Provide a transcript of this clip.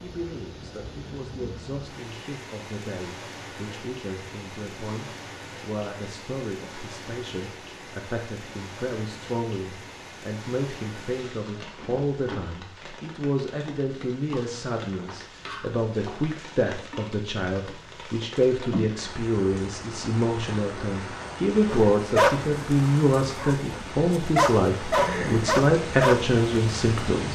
He believes that it was the exhausting heat of the day which weakened him to a point where the story of his patient affected him very strongly and made him think of it all the time. It was evidently mere sadness about the quick death of the child which gave to the experience its emotional tone. He reports that he had been neurasthenic all of his life with slight ever-changing symptoms.